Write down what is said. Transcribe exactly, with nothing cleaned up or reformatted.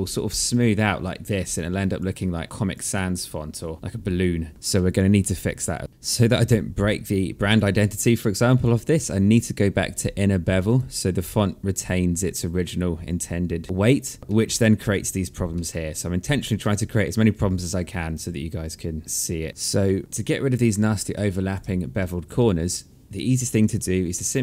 will sort of smooth out like this, and it'll end up looking like Comic Sans font or like a balloon. So we're going to need to fix that. So that I don't break the brand identity, for example, of this, I need to go back to inner bevel so the font retains its original intended weight, which then creates these problems here. So I'm intentionally trying to create as many problems as I can so that you guys can see it. So to get rid of these nasty overlapping beveled corners, the easiest thing to do is to simply